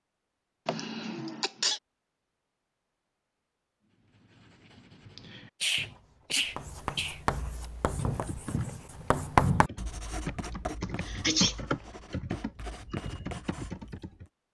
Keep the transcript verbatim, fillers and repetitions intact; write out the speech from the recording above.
(no speech)